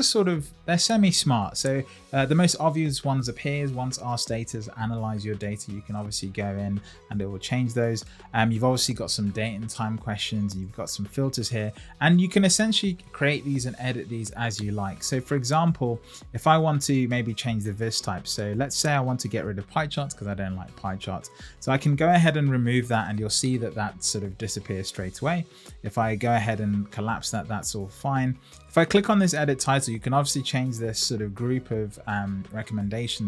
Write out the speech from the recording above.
they're semi-smart. So the most obvious ones appears once RStatus analyze your data. You can obviously go in and it will change those. You've obviously got some date and time questions. You've got some filters here, and you can essentially create these and edit these as you like. So for example, if I want to maybe change the vis type, so let's say I want to get rid of pie charts because I don't like pie charts. So I can go ahead and remove that, and you'll see that that sort of disappears straight away. If I go ahead and collapse that, that's all fine. If I click on this edit title, you can obviously change this sort of group of recommendations